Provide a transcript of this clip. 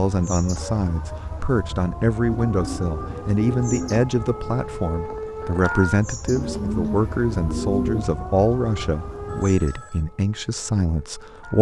and on the sides, perched on every windowsill and even the edge of the platform, the representatives of the workers and soldiers of all Russia waited in anxious silence,